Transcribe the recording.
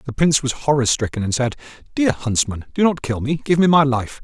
The prince was horror-stricken and said, "Dear huntsman, do not kill me. Give me my life.